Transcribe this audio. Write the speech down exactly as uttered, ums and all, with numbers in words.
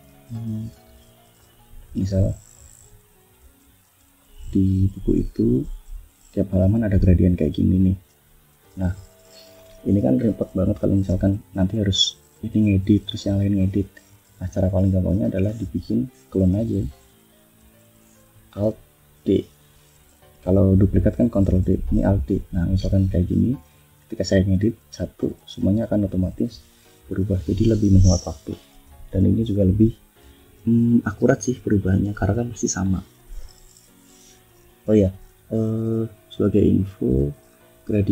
Misal di buku itu tiap halaman ada gradien kayak gini nih. Nah ini kan repot banget kalau misalkan nanti harus ini ngedit terus yang lain ngedit. Nah cara paling gampangnya adalah dibikin clone aja, Alt D. Kalau duplikat kan Ctrl D, ini Alt D. Nah misalkan kayak gini, ketika saya ngedit satu, semuanya akan otomatis berubah, jadi lebih menghemat waktu. Dan ini juga lebih hmm, akurat sih perubahannya, karena kan pasti sama. Oh ya, eh, sebagai info, gradien